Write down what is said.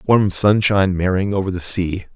warm sunshine marrying over the sea.